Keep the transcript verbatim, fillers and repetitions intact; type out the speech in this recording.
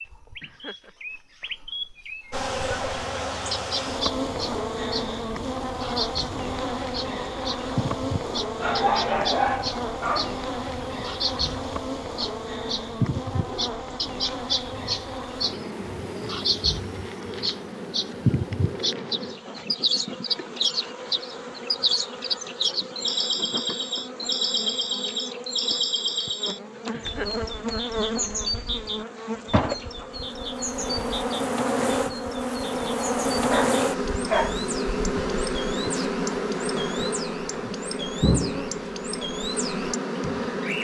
(no speech)